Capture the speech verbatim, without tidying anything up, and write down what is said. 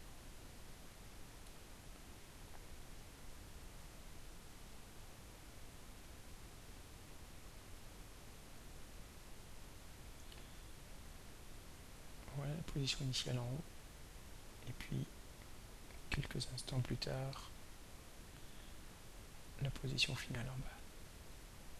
Voilà la position initiale en haut. Et puis, quelques instants plus tard, la position finale en bas.